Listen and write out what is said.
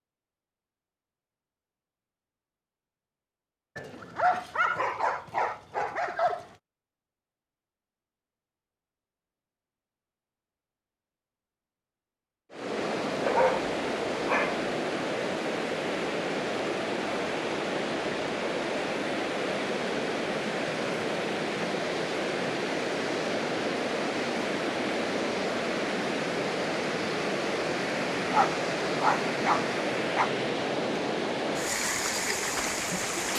(no speech)